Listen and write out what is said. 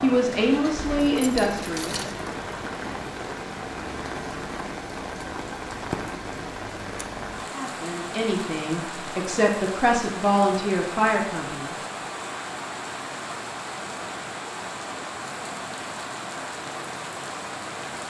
He was aimlessly industrious. Anything except the Crescent Volunteer Fire Company.